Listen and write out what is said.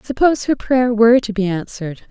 Suppose her prayer were to be answered.